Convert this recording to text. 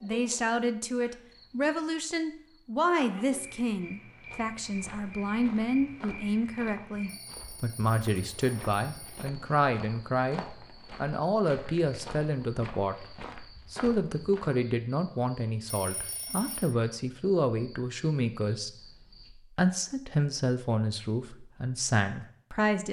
They shouted to it, "Revolution, why this king? Factions are blind men who aim correctly." But Marjorie stood by and cried, and all her tears fell into the pot, so that the Kukri did not want any salt. Afterwards he flew away to a shoemaker's and set himself on his roof and sang. Prized